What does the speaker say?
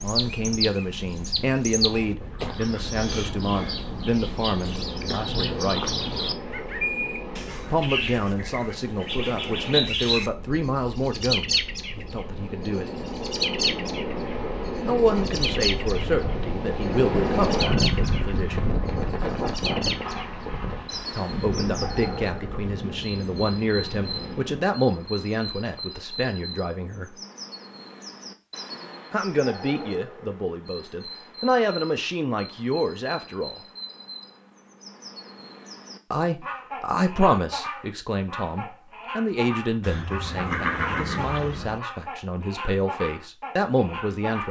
On came the other machines, Andy in the lead, then the Santos Dumont, then the Farman, lastly the Wright. Tom looked down and saw the signal put up, which meant that there were but 3 miles more to go. He felt that he could do it. No one can say for a certainty that he will recover after taking position. Tom opened up a big gap between his machine and the one nearest him, which at that moment was the Antoinette with the Spaniard driving her. "I'm gonna beat you," the bully boasted, "and I haven't a machine like yours after all." I promise," exclaimed Tom, and the aged inventor sank back with a smile of satisfaction on his pale face. That moment was the Antoinette